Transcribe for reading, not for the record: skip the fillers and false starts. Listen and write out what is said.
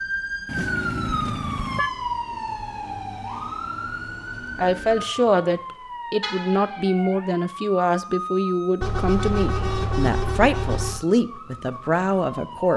I felt sure that it would not be more than a few hours before you would come to me. And that frightful sleep with the brow of a corpse.